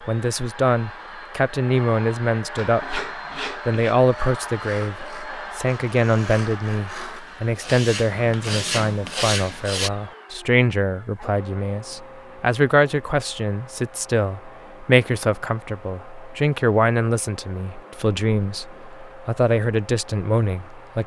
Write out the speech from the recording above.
When this was done, Captain Nemo and his men stood up. Then they all approached the grave, sank again on bended knee, and extended their hands in a sign of final farewell. "Stranger," replied Eumaeus, "as regards your question, sit still, make yourself comfortable, drink your wine and listen to me. Full dreams. I thought I heard a distant moaning, like